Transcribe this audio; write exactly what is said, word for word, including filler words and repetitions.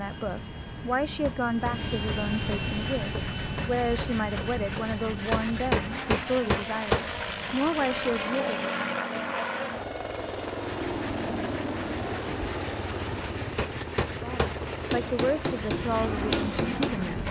that book, why she had gone back to the lone place in the woods, where she might have wedded one of those warring barons who sorely desired it, nor why she had yielded like the worst of the thralls of the ancient heathenry,